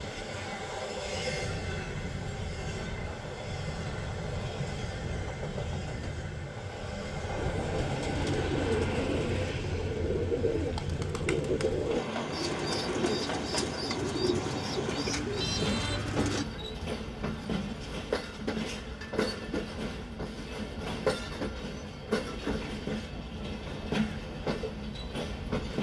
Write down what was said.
(no speech)